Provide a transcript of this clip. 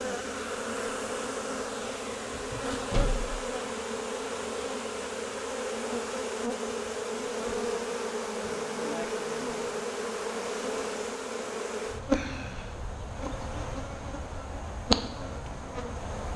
(no speech)